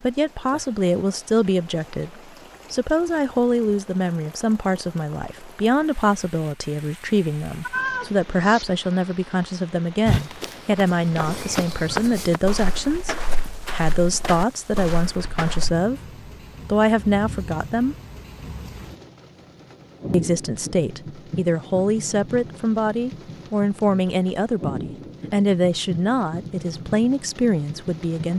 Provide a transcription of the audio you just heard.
but yet possibly it will still be objected. Suppose I wholly lose the memory of some parts of my life, beyond a possibility of retrieving them, so that perhaps I shall never be conscious of them again. Yet am I not the same person that did those actions? Had those thoughts that I once was conscious of, though I have now forgot them? The existent state, either wholly separate from body, or informing any other body, and if they should not, it is plain experience would be against